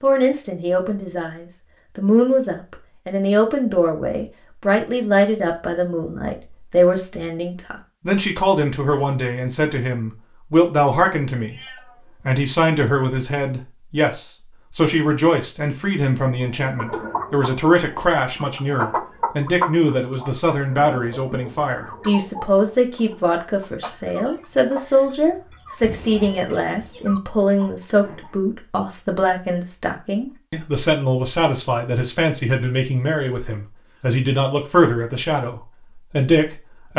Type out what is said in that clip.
For an instant he opened his eyes. The moon was up, and in the open doorway, brightly lighted up by the moonlight, they were standing Tuck. Then she called him to her one day and said to him, "Wilt thou hearken to me?" And he signed to her with his head, "Yes." So she rejoiced and freed him from the enchantment. There was a terrific crash much nearer, and Dick knew that it was the Southern batteries opening fire. "Do you suppose they keep vodka for sale?" said the soldier, succeeding at last in pulling the soaked boot off the blackened stocking. The sentinel was satisfied that his fancy had been making merry with him, as he did not look further at the shadow. And Dick,